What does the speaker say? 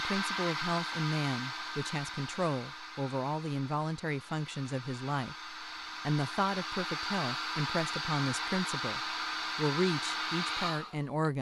principle of health in man, which has control over all the involuntary functions of his life, and the thought of perfect health impressed upon this principle will reach each part and organ